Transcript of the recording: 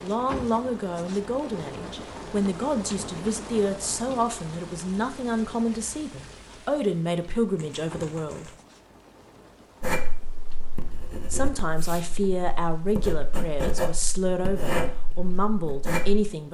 Long, long ago in the Golden Age, when the gods used to visit the earth so often that it was nothing uncommon to see them, Odin made a pilgrimage over the world. Sometimes I fear our regular prayers were slurred over or mumbled in anything